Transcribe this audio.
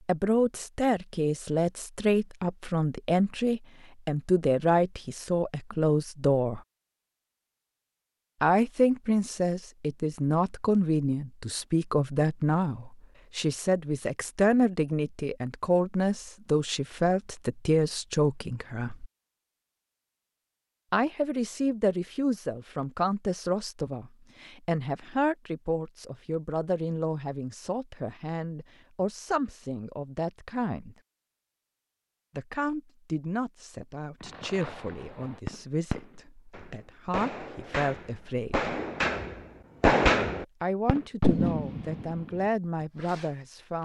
A broad staircase led straight up from the entry, and to the right he saw a closed door. "I think, Princess, it is not convenient to speak of that now," she said with external dignity and coldness, though she felt the tears choking her. "I have received a refusal from Countess Rostova, and have heard reports of your brother-in-law having sought her hand, or something of that kind." The Count did not set out cheerfully on this visit. At heart he felt afraid. "I want you to know that I'm glad my brother has found